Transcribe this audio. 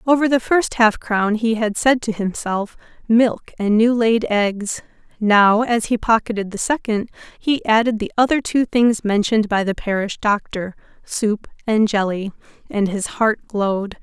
Over the first half-crown he had said to himself, "Milk and new-laid eggs." Now, as he pocketed the second, he added the other 2 things mentioned by the parish doctor, soup and jelly, and his heart glowed.